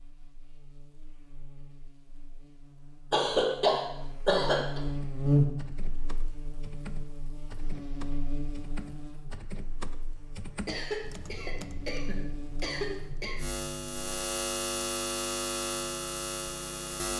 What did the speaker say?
(no speech)